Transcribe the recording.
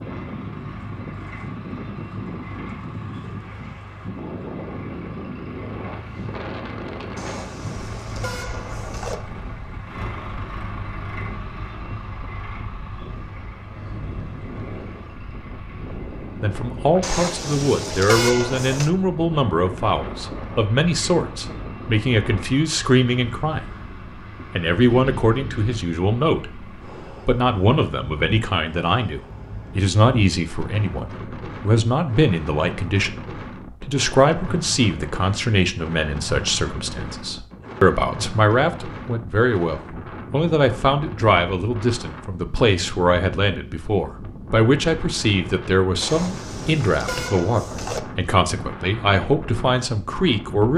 Then from all parts of the wood there arose an innumerable number of fowls, of many sorts, making a confused screaming and crying, and every one according to his usual note, but not one of them of any kind that I knew. It is not easy for anyone, who has not been in the like condition, to describe or conceive the consternation of men in such circumstances. Hereabouts, my raft went very well, only that I found it drive a little distant from the place where I had landed before, by which I perceived that there was some indraft of the water, and consequently I hoped to find some creek or river